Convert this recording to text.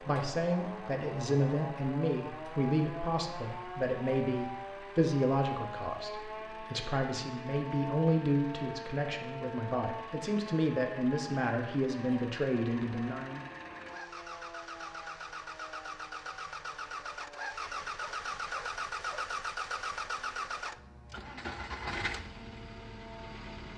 By saying that it is Zimmerman and me, we leave it possible that it may be physiological caused. Its privacy may be only due to its connection with my body. It seems to me that in this matter he has been betrayed into denying.